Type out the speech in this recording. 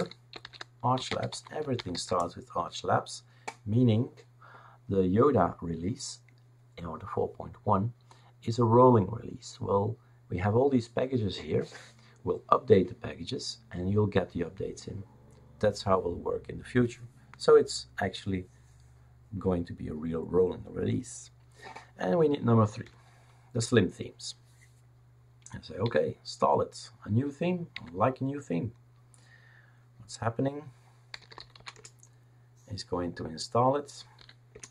Arch Labs. Everything starts with Arch Labs, meaning the Yoda release, or the 4.1, is a rolling release. Well, we have all these packages here. We'll update the packages and you'll get the updates in. That's how it will work in the future. So it's actually going to be a real rolling release. And we need number 3, the Slim themes. I say, okay, install it. A new theme, I like a new theme. What's happening? It's going to install it.